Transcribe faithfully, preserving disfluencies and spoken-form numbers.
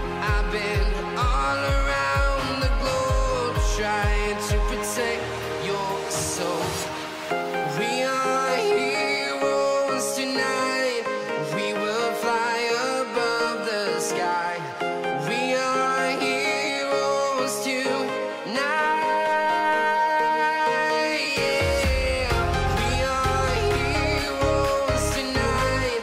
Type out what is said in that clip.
I've been all around the globe trying to protect your soul. We are heroes tonight. We will fly above the sky. We are heroes tonight.